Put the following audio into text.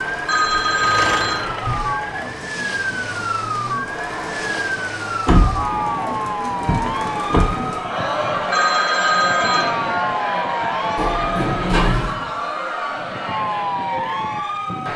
(no speech)